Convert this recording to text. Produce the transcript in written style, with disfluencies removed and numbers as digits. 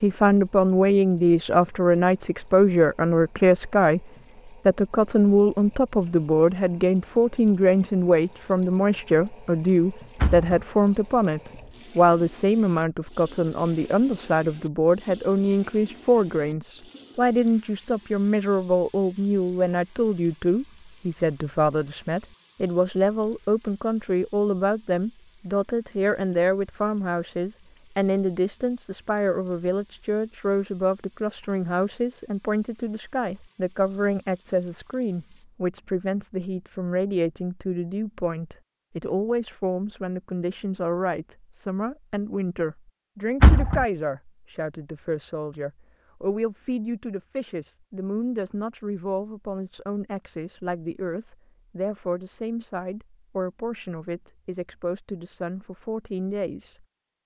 He found upon weighing these after a night's exposure under a clear sky that the cotton wool on top of the board had gained 14 grains in weight from the moisture or dew that had formed upon it, while the same amount of cotton on the underside of the board had only increased 4 grains. "Why didn't you stop your miserable old mule when I told you to?" he said to Father De Smet. It was level, open country all about them, dotted here and there with farmhouses, and in the distance the spire of a village church rose above the clustering houses and pointed to the sky. The covering acts as a screen, which prevents the heat from radiating to the dew point. It always forms when the conditions are right, summer and winter. "Drink to the Kaiser!" shouted the first soldier, "or we'll feed you to the fishes." The moon does not revolve upon its own axis like the earth, therefore the same side, or a portion of it, is exposed to the sun for 14 days.